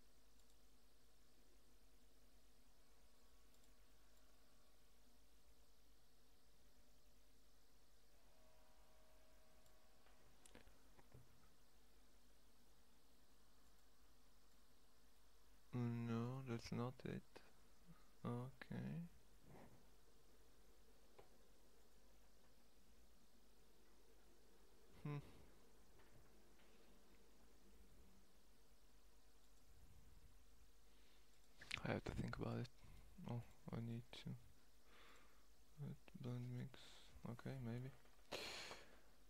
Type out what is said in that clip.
No, that's not it. Okay. I have to think about it. Oh, I need to blend mix. Okay, maybe.